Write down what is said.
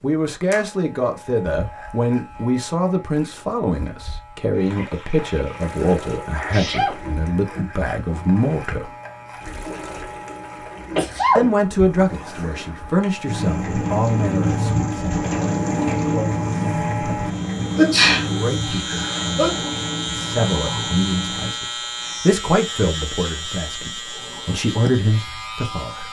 We were scarcely got thither when we saw the prince following us, carrying a pitcher of water, a hatchet, and a little bag of mortar. Then went to a druggist, where she furnished herself with all manner of sweets and great people, several of the Indian spices. This quite filled the porter's basket, and she ordered him to follow her.